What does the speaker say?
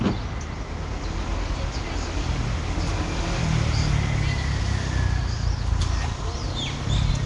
(no speech)